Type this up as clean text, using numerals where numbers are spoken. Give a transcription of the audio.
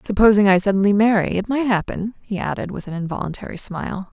Supposing I suddenly marry, it might happen, he added with an involuntary smile.